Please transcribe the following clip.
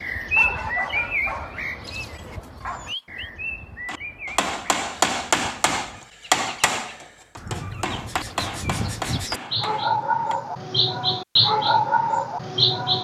(no speech)